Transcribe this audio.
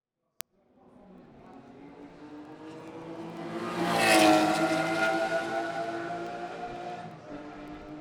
(no speech)